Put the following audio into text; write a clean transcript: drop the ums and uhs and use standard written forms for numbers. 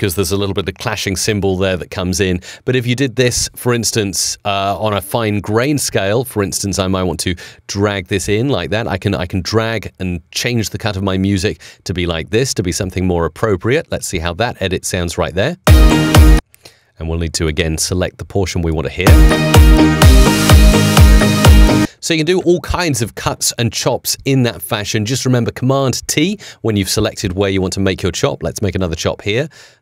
because there's a little bit of clashing cymbal there that comes in. But if you did this, for instance, on a fine grain scale, for instance, I might want to drag this in like that. I can drag and change the cut of my music to be like this, to be something more appropriate. Let's see how that edit sounds right there. And we'll need to, again, select the portion we want to hear. So you can do all kinds of cuts and chops in that fashion. Just remember Command-T when you've selected where you want to make your chop. Let's make another chop here.